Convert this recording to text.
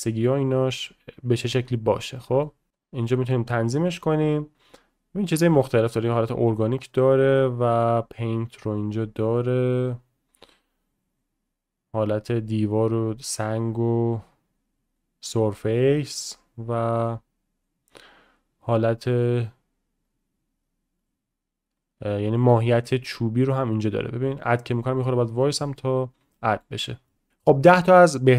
بستگی ها ایناش به چه شکلی باشه. خب اینجا میتونیم تنظیمش کنیم. این چیزای مختلف داره، حالت ارگانیک داره و پینت رو اینجا داره، حالت دیوار و سنگ و سورفیس و حالت یعنی ماهیت چوبی رو هم اینجا داره. ببین اد که میکنم میخوره باید وایس هم تا اد بشه. خب 10 تا از